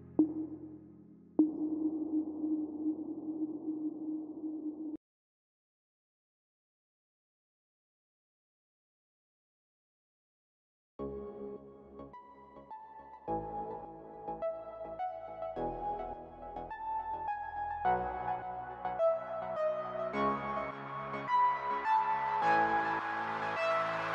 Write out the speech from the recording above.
(no speech)